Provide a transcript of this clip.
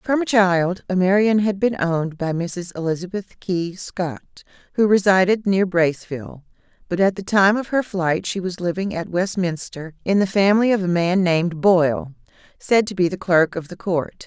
From a child, Amarian had been owned by Mrs. Elizabeth Key Scott, who resided near Braceville, but at the time of her flight she was living at Westminster in the family of a man named Boyle, said to be the clerk of the court.